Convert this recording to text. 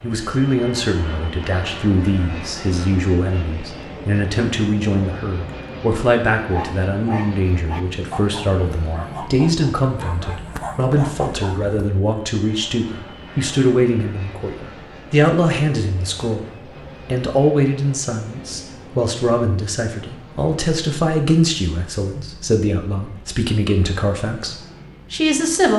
He was clearly uncertain whether to dash through these, his usual enemies, in an attempt to rejoin the herd, or fly backward to that unknown danger which had first startled them all. Dazed and confounded, Robin faltered rather than walked to reach Stuber, who stood awaiting him in the courtyard. The outlaw handed him the scroll, and all waited in silence, whilst Robin deciphered it. "I'll testify against you, Excellence," said the outlaw, speaking again to Carfax. "She is a civil